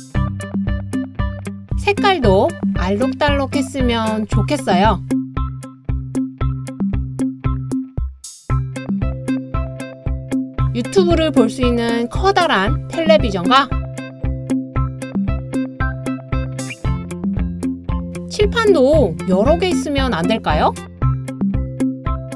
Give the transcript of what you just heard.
색깔도 알록달록했으면 좋겠어요. 유튜브를 볼 수 있는 커다란 텔레비전과 칠판도 여러 개 있으면 안 될까요?